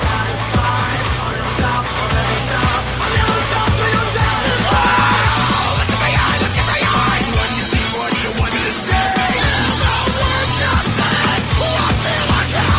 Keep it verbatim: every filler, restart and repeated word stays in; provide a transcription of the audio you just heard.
(no speech)